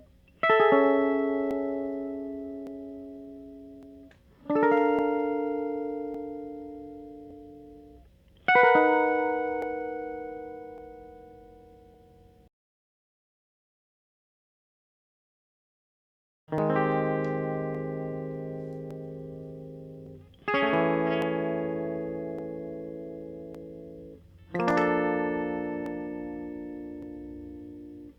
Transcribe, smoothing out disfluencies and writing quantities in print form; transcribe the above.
(no speech)